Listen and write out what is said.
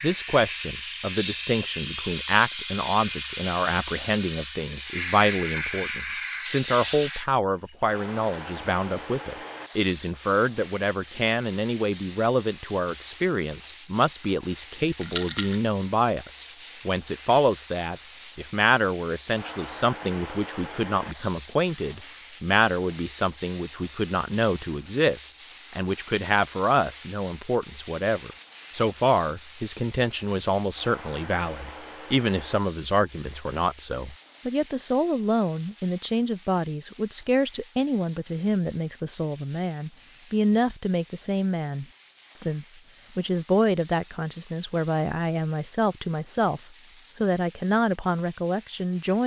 This question of the distinction between act and object in our apprehending of things is vitally important, since our whole power of acquiring knowledge is bound up with it. It is inferred that whatever can in any way be relevant to our experience must be at least capable of being known by us, whence it follows that, if matter were essentially something with which we could not become acquainted, matter would be something which we could not know to exist, and which could have for us no importance whatever. So far, his contention was almost certainly valid, even if some of his arguments were not so. But yet the soul alone, in the change of bodies, would scarce to any one but to him that makes the soul the man, be enough to make the same man, since which is void of that consciousness whereby I am myself to myself, so that I cannot upon recollection join